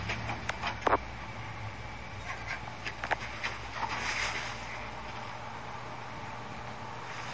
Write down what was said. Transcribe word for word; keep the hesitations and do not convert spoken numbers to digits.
(no speech)